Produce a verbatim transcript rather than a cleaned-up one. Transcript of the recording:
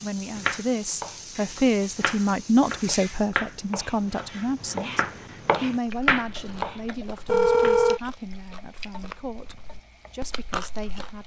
When we add to this her fears that he might not be so perfect in his conduct when absent, we may well imagine that Lady Lufton was pleased to have him there at Framley Court, just because they had had